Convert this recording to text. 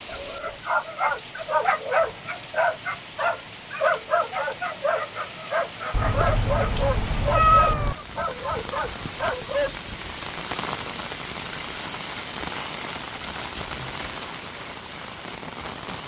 (no speech)